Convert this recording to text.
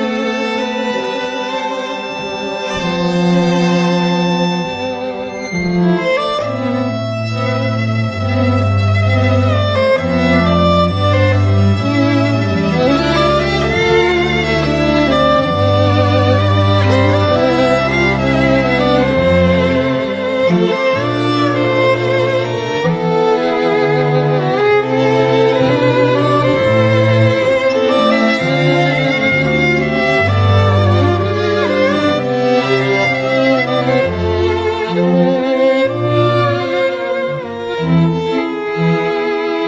(no speech)